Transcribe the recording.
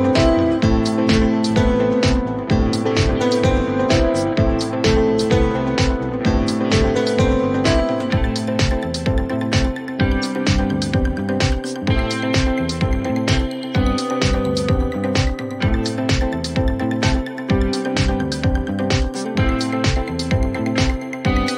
(no speech)